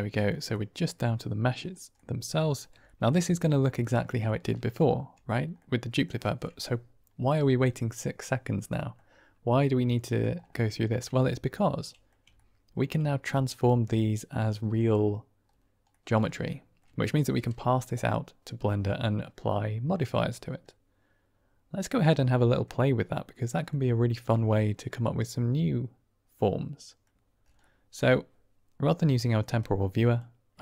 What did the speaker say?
There we go. So we're just down to the meshes themselves. Now this is going to look exactly how it did before, right? With the duplicate, but so why are we waiting 6 seconds now? Why do we need to go through this? Well, it's because we can now transform these as real geometry, which means that we can pass this out to Blender and apply modifiers to it. Let's go ahead and have a little play with that, because that can be a really fun way to come up with some new forms. So rather than using our temporal viewer,